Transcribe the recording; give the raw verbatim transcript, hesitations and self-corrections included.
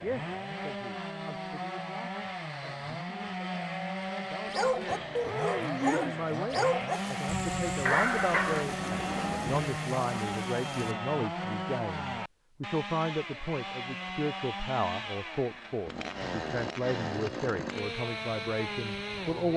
Yes, my way. I have to take a roundabout way. On this line there is a great deal of knowledge to be gained. We shall find at the point at which spiritual power or thought force is translated into etheric or atomic vibration will always